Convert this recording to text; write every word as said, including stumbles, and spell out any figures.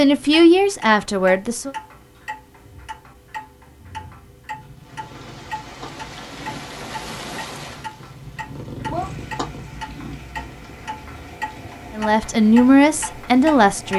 In a few years afterward, the so left a numerous and illustrious